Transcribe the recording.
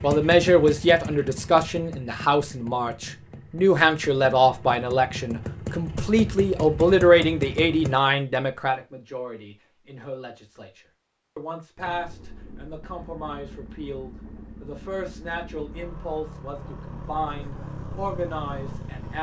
While the measure was yet under discussion in the House in March, New Hampshire led off by an election, completely obliterating the '89 Democratic majority in her legislature. Once passed and the compromise repealed, the first natural impulse was to combine, organize, and